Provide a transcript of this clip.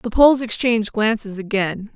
The Poles exchanged glances again.